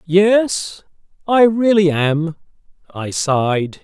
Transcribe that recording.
Yes, I really am, I sighed.